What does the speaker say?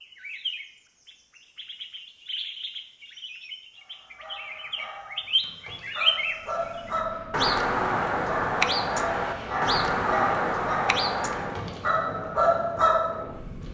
(no speech)